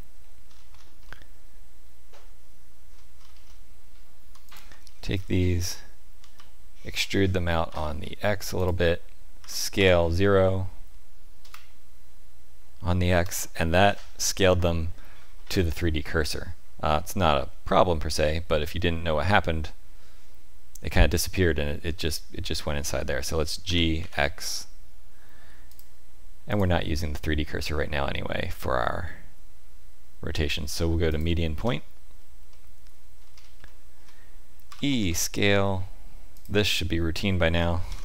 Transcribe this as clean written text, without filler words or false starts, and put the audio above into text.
Take these, extrude them out on the X a little bit, scale 0 on the X, and that scaled them to the 3D cursor. It's not a problem per se, but if you didn't know what happened, it kind of disappeared and it just went inside there. So let's G, X, and we're not using the 3D cursor right now anyway for our rotation. So we'll go to median point, E, scale. This should be routine by now.